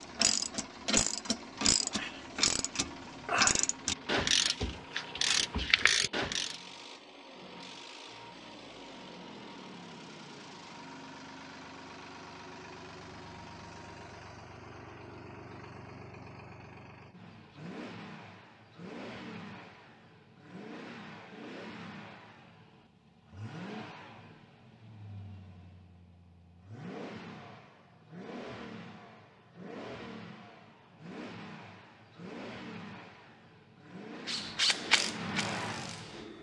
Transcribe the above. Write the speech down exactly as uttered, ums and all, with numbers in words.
(no speech)